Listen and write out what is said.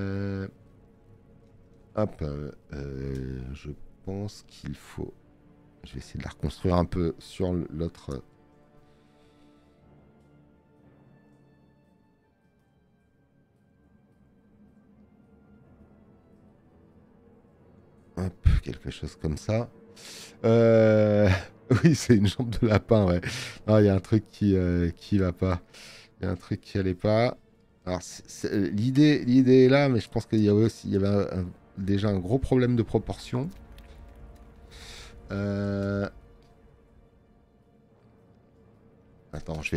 Hop, je pense qu'il faut... Je vais essayer de la reconstruire un peu sur l'autre... Hop, quelque chose comme ça. Oui, c'est une jambe de lapin, ouais. Il y a un truc qui va pas. Il y a un truc qui allait pas. Alors, l'idée est là, mais je pense qu'il y avait déjà un gros problème de proportion. Attends, je